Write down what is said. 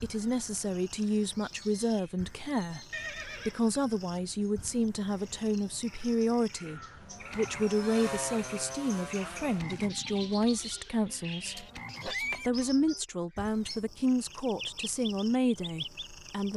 it is necessary to use much reserve and care, because otherwise you would seem to have a tone of superiority which would array the self-esteem of your friend against your wisest counsels. There was a minstrel bound for the King's court to sing on May Day, and